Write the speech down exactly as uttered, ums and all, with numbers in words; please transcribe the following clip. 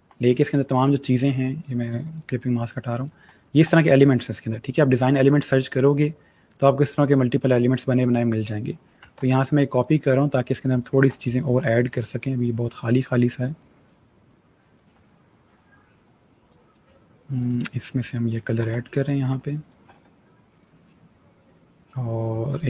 लेके इसके अंदर तमाम जो चीज़ें हैं, ये मैं क्लिपिंग मास्क हटा रहा हूँ, ये इस तरह के एलिमेंट्स हैं इसके अंदर, ठीक है। आप डिज़ाइन एलिमेंट सर्च करोगे तो आपको इस तरह के मल्टीपल एलिमेंट्स बने बनाए मिल जाएंगे। तो यहाँ से मैं कॉपी कर रहा हूँ ताकि इसके अंदर हम थोड़ी सी चीज़ें और ऐड कर सकें। अभी बहुत खाली खाली सा है, इसमें से हम ये कलर ऐड कर रहे हैं यहाँ पे, और